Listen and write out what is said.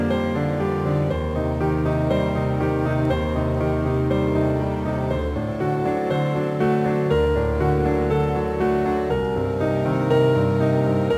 (no speech)